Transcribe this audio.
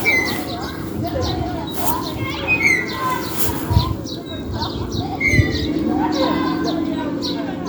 (no speech)